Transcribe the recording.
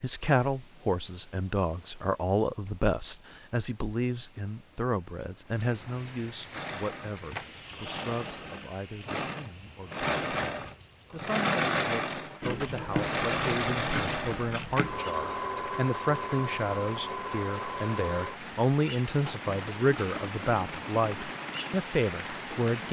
His cattle, horses and dogs are all of the best, as he believes in thoroughbreds and has no use whatever for scrubs of either the cream or gold. The sunlight broke over the house like waving paint over an art jar, and the freckling shadows here and there only intensified the rigor of the bath of life. "A favor, Ward.